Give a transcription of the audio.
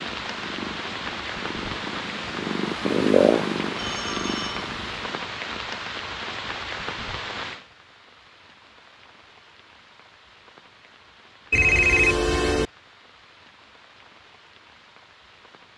(no speech)